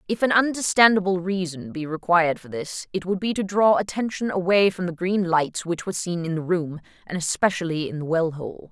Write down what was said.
If an understandable reason be required for this, it would be to draw attention away from the green lights which were seen in the room, and especially in the well-hole.